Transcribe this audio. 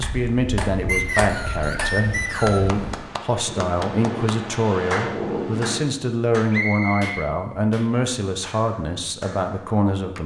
must be admitted that it was bad character, cold, hostile, inquisitorial, with a sinister lowering of one eyebrow and a merciless hardness about the corners of the